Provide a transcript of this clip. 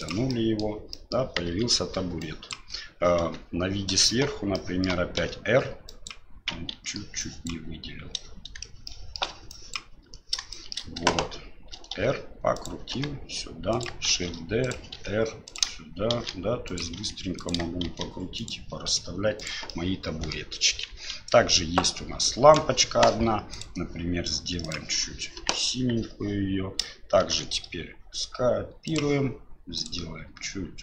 Тянули его, да, появился табурет. На виде сверху, например, опять R. Чуть-чуть не выделил. Вот. R покрутил сюда. Shift-D, R сюда. Да, то есть быстренько могу покрутить и порасставлять мои табуреточки. Также есть у нас лампочка одна. Например, сделаем чуть синенькую ее. Также теперь скопируем. Сделаем чуть